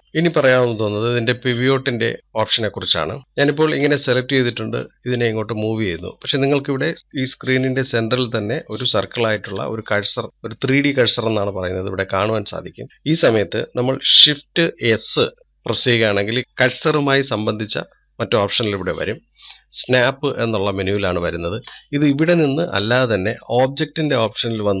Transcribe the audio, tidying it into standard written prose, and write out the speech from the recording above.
ഇനി പറയാമെന്ന് തോന്നുന്നത് ഇതിന്റെ പിവിയോട്ടിന്റെ ഓപ്ഷനെ കുറിച്ചാണ്. ഞാനിപ്പോൾ ഇങ്ങനെ സെലക്ട് ചെയ്തിട്ടുണ്ട്, ഇതിനെ ഇങ്ങോട്ട് മൂവ് ചെയ്യുന്നു. പക്ഷെ നിങ്ങൾക്കിവിടെ ഈ സ്ക്രീനിന്റെ സെന്ററിൽ തന്നെ ഒരു സർക്കിൾ ആയിട്ടുള്ള ഒരു കഴ്സർ, ഒരു 3D കഴ്സർ എന്നാണ് പറയുന്നത്, ഇവിടെ കാണുവാൻ സാധിക്കും. ഈ സമയത്ത് നമ്മൾ ഷിഫ്റ്റ് എസ് പ്രസ് ചെയ്യുകയാണെങ്കിൽ കഴ്സറുമായി സംബന്ധിച്ച മറ്റു ഓപ്ഷനിൽ ഇവിടെ വരും. സ്നാപ്പ് എന്നുള്ള മെനുവിലാണ് വരുന്നത്. ഇത് ഇവിടെ നിന്ന് അല്ലാതെ തന്നെ ഓബ്ജക്റ്റിന്റെ ഓപ്ഷനിൽ വന്നു